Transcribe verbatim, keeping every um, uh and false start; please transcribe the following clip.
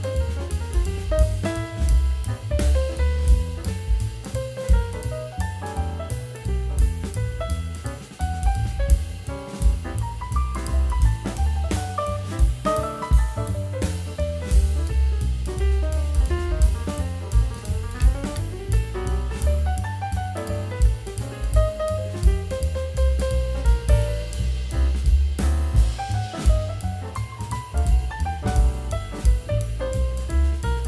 (no speech)